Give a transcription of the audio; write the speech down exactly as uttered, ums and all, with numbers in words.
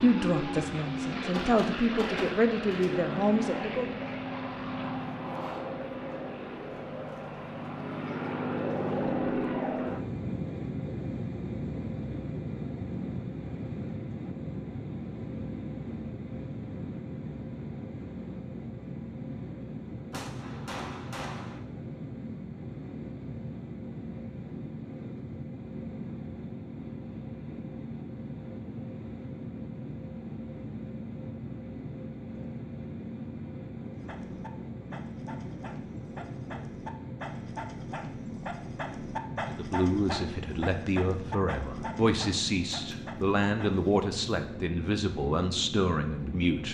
You drop this nonsense and tell the people to get ready to leave their homes and to go. Blew as if it had left the earth forever. Voices ceased. The land and the water slept, invisible, unstirring, and mute.